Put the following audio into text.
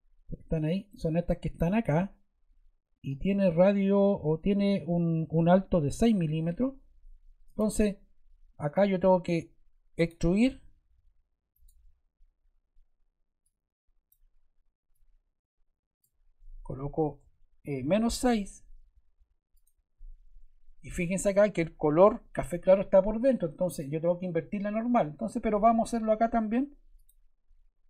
Están ahí, son estas que están acá. Y tiene radio o tiene un alto de 6 milímetros. Entonces acá yo tengo que extruir coloco menos 6 y fíjense acá que el color café claro está por dentro, entonces yo tengo que invertir la normal. Entonces, pero vamos a hacerlo acá también.